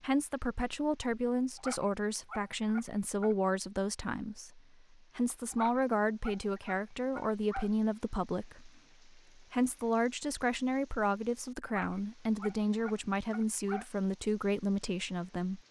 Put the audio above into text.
hence the perpetual turbulence, disorders, factions, and civil wars of those times, hence the small regard paid to a character or the opinion of the public, hence the large discretionary prerogatives of the crown, and the danger which might have ensued from the too great limitation of them.